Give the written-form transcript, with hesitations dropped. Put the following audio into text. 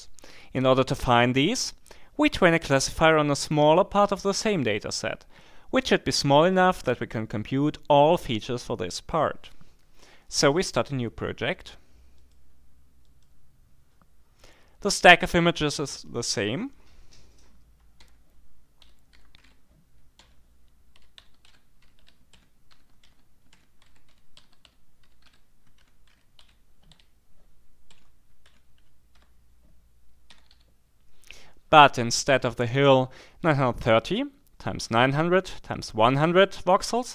In order to find these, we train a classifier on a smaller part of the same dataset, which should be small enough that we can compute all features for this part. So we start a new project. The stack of images is the same. But instead of the hill 930 times 900 times 100 voxels,